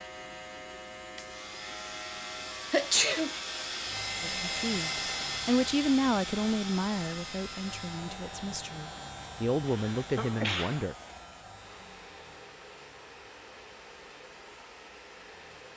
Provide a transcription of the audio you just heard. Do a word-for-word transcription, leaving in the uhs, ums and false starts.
I see, and which even now I could only admire without entering into its mystery. The old woman looked at him in wonder.